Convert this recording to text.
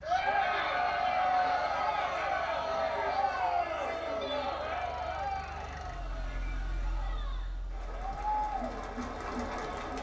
(no speech)